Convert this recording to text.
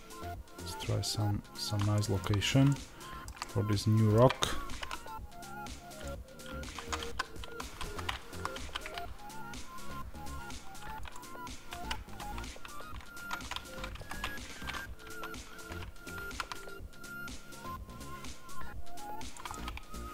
Let's try some nice location for this new rock.